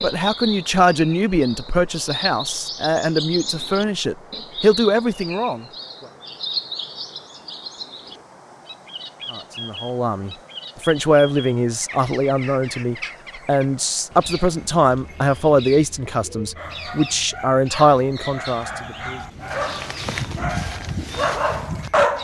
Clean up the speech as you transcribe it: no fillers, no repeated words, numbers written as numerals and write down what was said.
But how can you charge a Nubian to purchase a house and a mute to furnish it? He'll do everything wrong. Arts in the whole army. The French way of living is utterly unknown to me, and up to the present time I have followed the Eastern customs, which are entirely in contrast to the Parisian.